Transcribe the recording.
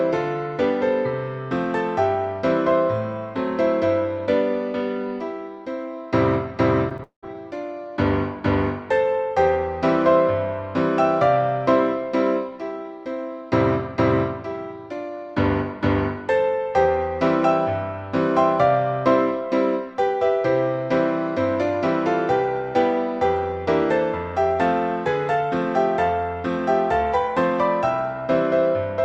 (no speech)